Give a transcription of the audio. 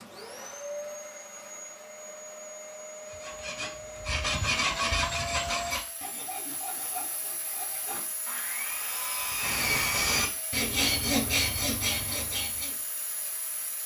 (no speech)